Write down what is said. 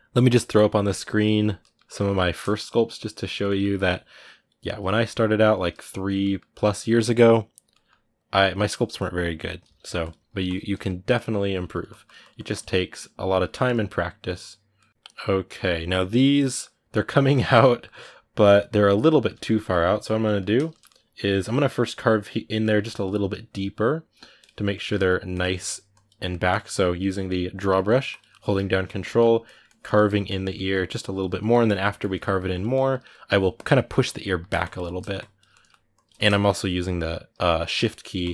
Let me just throw up on the screen some of my first sculpts just to show you that, yeah, when I started out like 3+ years ago, my sculpts weren't very good. So, but you can definitely improve. It just takes a lot of time and practice. Okay, now they're coming out, but they're a little bit too far out. So what I'm going to do is I'm going to first carve in there just a little bit deeper to make sure they're nice and back. So using the draw brush, holding down Control, carving in the ear just a little bit more, and then after we carve it in more, I will kind of push the ear back a little bit. And I'm also using the Shift key